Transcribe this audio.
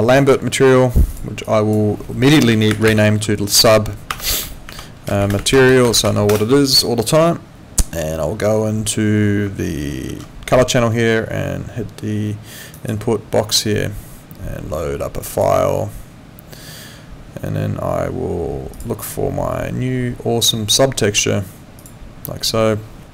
Lambert material, which I will immediately rename to sub material, so I know what it is all the time. And I'll go into the color channel here and hit the input box here and load up a file, and then I will look for my new awesome subtexture like so.